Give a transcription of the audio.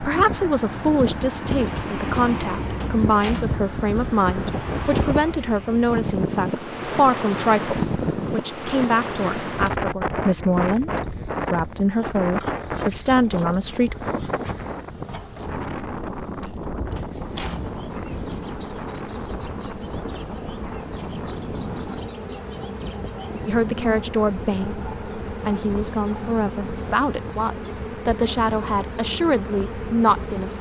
Perhaps it was a foolish distaste for the contact, combined with her frame of mind, which prevented her from noticing effects far from trifles, which came back to her afterward. Miss Moreland, wrapped in her furs, was standing on a street corner. He heard the carriage door bang, and he was gone forever. About it was that the shadow had assuredly not been